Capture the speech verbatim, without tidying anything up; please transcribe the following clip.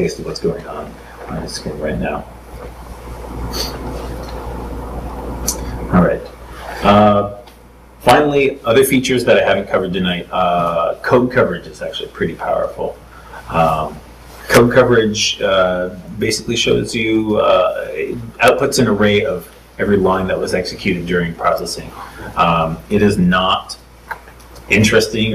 basically what's going on on his skin right now. All right. Uh, finally, other features that I haven't covered tonight. Uh, code coverage is actually pretty powerful. Um, code coverage uh, basically shows you, uh, it outputs an array of every line that was executed during processing. Um, it is not interesting